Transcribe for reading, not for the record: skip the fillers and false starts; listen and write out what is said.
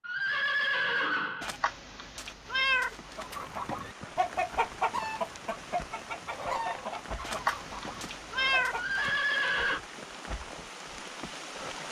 (no speech)